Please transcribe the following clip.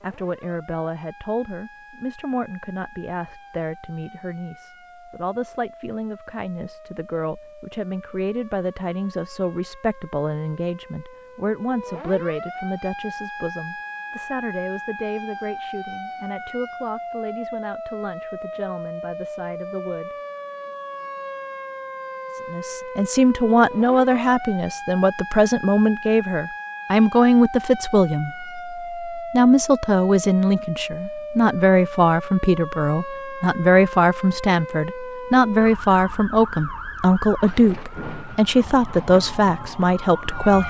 After what Arabella had told her, Mr. Morton could not be asked there to meet her niece; but all the slight feeling of kindness to the girl which had been created by the tidings of so respectable an engagement were at once obliterated from the Duchess's bosom. The Saturday was the day of the great shooting, and at 2 o'clock the ladies went out to lunch with the gentlemen by the side of the wood, and seemed to want no other happiness than what the present moment gave her. "I am going with the Fitzwilliam." Now Mistletoe was in Lincolnshire, not very far from Peterborough, not very far from Stamford, not very far from Oakham, uncle a duke, and she thought that those facts might help to quell